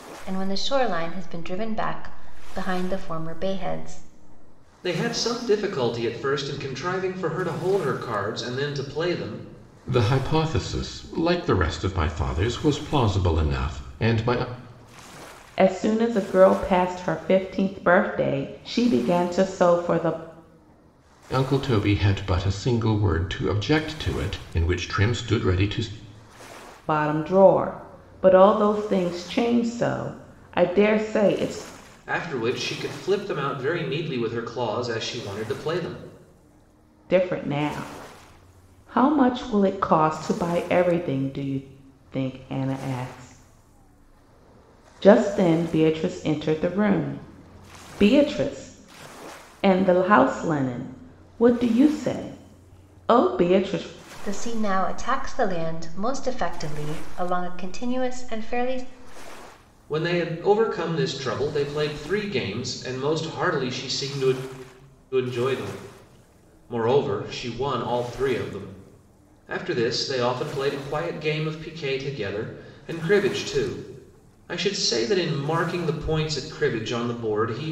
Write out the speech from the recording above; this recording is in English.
and when the shoreline has been driven back behind the former bayheads. They had some difficulty at first in contriving for her to hold her cards and then to play them. The hypothesis, like the rest of my father's, was plausible enough, and my... As soon as a girl passed her 15th birthday, she began to sew for the... Uncle Toby had but a single word to object to it, in which Trim stood ready to... bottom drawer. But all those things change so. I dare say it's... After which she could flip them out very neatly with her claws as she wanted to play them. Different now. How much will it cost to buy everything, do you think? Anna asked. Just then Beatrice entered the room. Beatrice! And the house linen. What do you say? Oh, Beatrice. The sea now attacks the land most effectively along a continuous and fairly... When they had overcome this trouble, they played 3 games, and most heartily she seemed to enjoy them. Moreover, she won all 3 of them. After this, they often played a quiet game of piquet together, and cribbage too. I should say that in marking the points at cribbage on the board, he